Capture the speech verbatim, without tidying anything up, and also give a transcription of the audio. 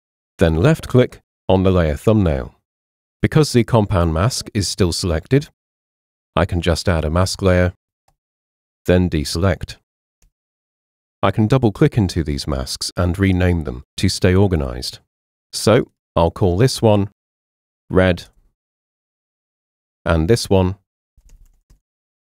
Then left-click on the layer thumbnail. Because the compound mask is still selected, I can just add a mask layer, then deselect. I can double-click into these masks and rename them to stay organized. So, I'll call this one Red, and this one